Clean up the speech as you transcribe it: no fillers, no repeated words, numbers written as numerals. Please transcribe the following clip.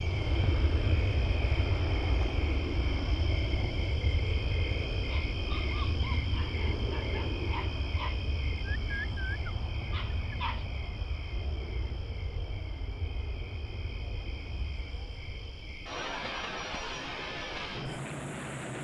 (no speech)